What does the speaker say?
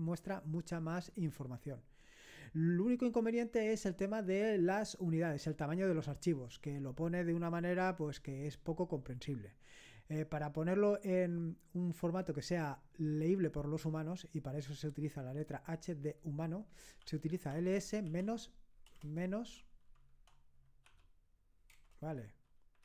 muestra mucha más información. Lo único inconveniente es el tema de las unidades, el tamaño de los archivos, que lo pone de una manera pues que es poco comprensible. Para ponerlo en un formato que sea leíble por los humanos, y para eso se utiliza la letra H de humano, se utiliza ls menos, ¿vale?